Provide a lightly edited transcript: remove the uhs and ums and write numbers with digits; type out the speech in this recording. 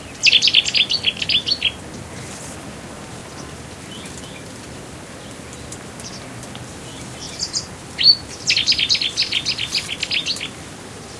(no speech)